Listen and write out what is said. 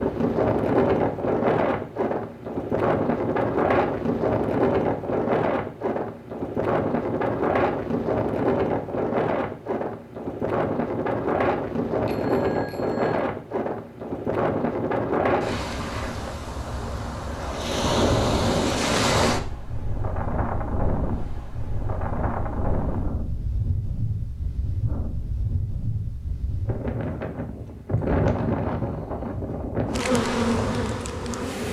(no speech)